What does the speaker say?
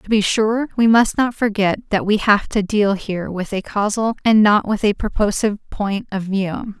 To be sure, we must not forget that we have to deal here with a causal and not with a purposive point of view.